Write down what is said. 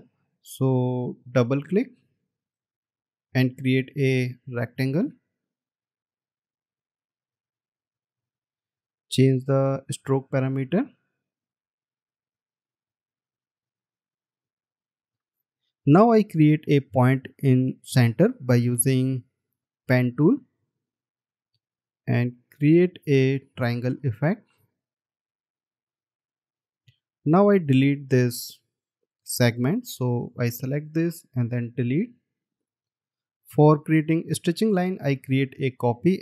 So double click and create a rectangle. Change the stroke parameter. Now I create a point in center by using pen tool and create a triangle effect. Now I delete this segment, so I select this and then delete. For creating a stitching line, I create a copy